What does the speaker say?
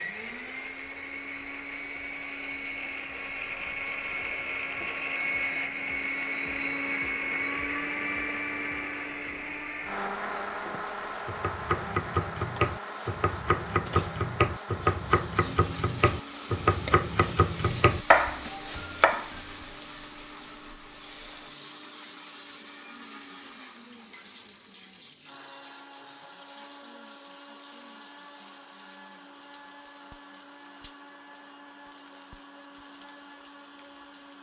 (no speech)